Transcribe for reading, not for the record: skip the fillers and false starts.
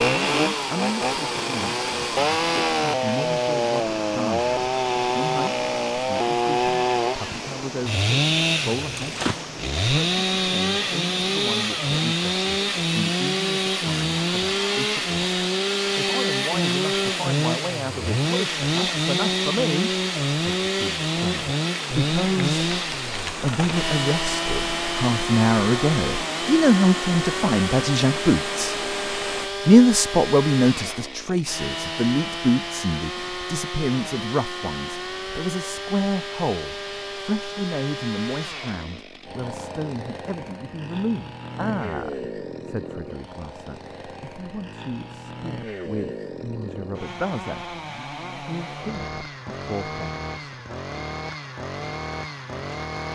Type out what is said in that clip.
But that's for me. Because they were arrested half an hour ago. You know how we came to find Batijac boots? Near the spot where we noticed the traces of the loot boots and the disappearance of the rough ones, there was a square hole, freshly made in the moist ground, where a stone had evidently been removed. Ah, said Frederick Larsen. If you want to sketch with Monsieur Robert Darzac, you'll kill 4 pounds.